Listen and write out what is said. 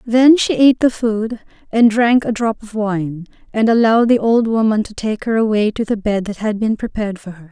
Then she ate the food and drank a drop of wine, and allowed the old woman to take her away to the bed that had been prepared for her.